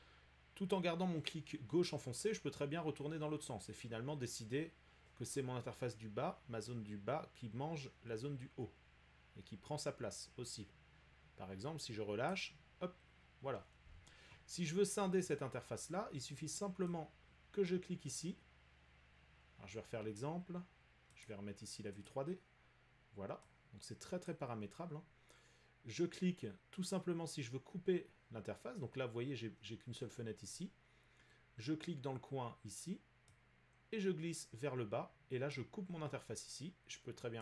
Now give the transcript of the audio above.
Tout en gardant mon clic gauche enfoncé, je peux très bien retourner dans l'autre sens et finalement décider que c'est mon interface du bas, ma zone du bas, qui mange la zone du haut et qui prend sa place aussi. Par exemple, si je relâche, hop, voilà. Si je veux scinder cette interface-là, il suffit simplement que je clique ici. Alors, je vais refaire l'exemple. Je vais remettre ici la vue 3D. Voilà. Donc, c'est très, très paramétrable. Hein. Je clique tout simplement si je veux couper l'interface. Donc là, vous voyez, j'ai qu'une seule fenêtre ici. Je clique dans le coin ici. Et je glisse vers le bas. Et là, je coupe mon interface ici. Je peux très bien